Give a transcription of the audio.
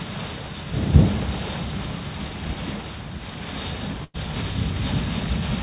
(no speech)